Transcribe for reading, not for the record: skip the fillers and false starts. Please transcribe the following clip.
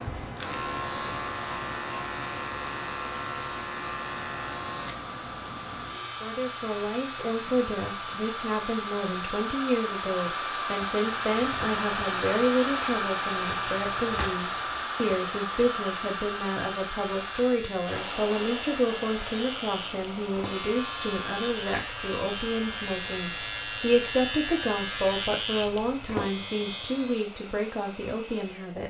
Whether for life or for death, this happened more than 20 years ago, and since then I have had very little trouble from that directive leads. For years his business had been that of a public storyteller, but when Mr. Goforth came across him, he was reduced to an utter wreck through opium smoking. He accepted the gospel, but for a long time seemed too weak to break off the opium habit.